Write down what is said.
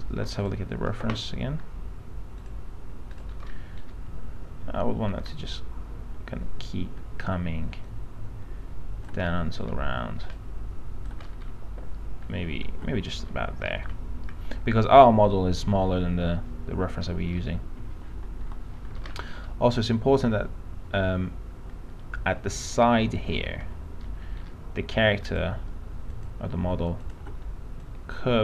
let's have a look at the reference again. I would want that to just kind of keep coming down until around maybe just about there, because our model is smaller than the reference that we're using. Also, it's important that at the side here, the character of the model curves